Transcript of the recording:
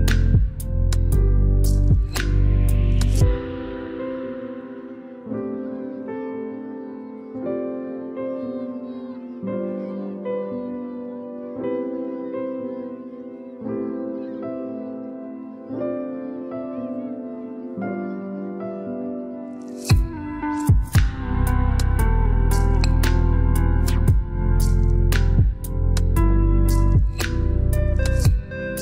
(no speech)